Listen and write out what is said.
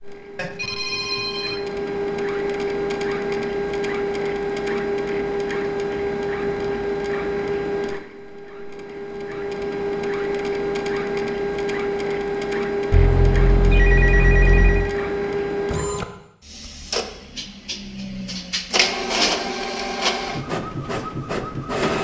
(no speech)